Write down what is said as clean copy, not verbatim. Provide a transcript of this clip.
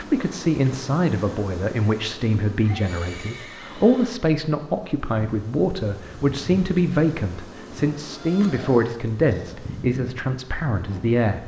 We could see inside of a boiler in which steam had been generated. All the space not occupied with water would seem to be vacant, since steam before it is condensed is as transparent as the air.